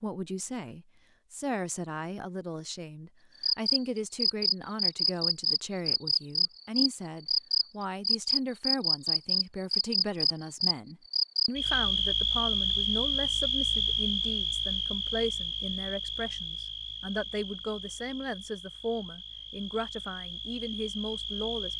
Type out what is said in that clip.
What would you say? Sir, said I, a little ashamed, I think it is too great an honor to go into the chariot with you. And he said, Why, these tender fair ones, I think, bear fatigue better than us men. We found that the Parliament was no less submissive in deeds than complacent in their expressions, and that they would go the same lengths as the former in gratifying even his most lawless